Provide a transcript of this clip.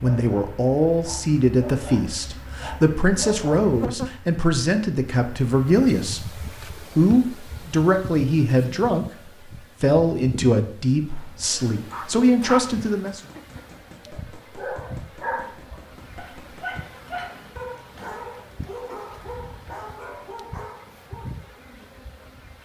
When they were all seated at the feast, the princess rose and presented the cup to Virgilius, who, directly he had drunk, fell into a deep sleep. So he entrusted to the messenger.